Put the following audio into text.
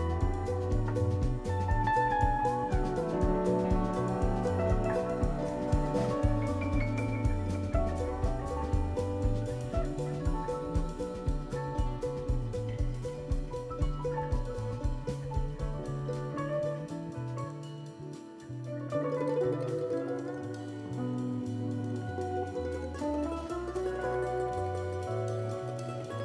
(no speech)